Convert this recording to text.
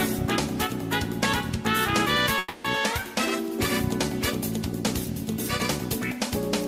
(no speech)